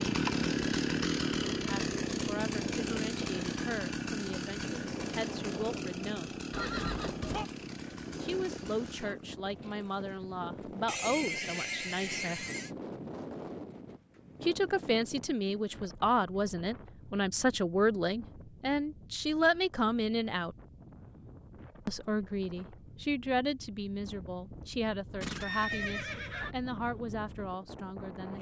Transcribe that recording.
had forever differentiated her from the adventurous had Sir Wilfrid known. She was Low Church like my mother-in-law, but oh so much nicer. She took a fancy to me, which was odd, wasn't it, when I'm such a worldling, and she let me come in and out. Or greedy. She dreaded to be miserable. She had a thirst for happiness, and the heart was after all stronger than the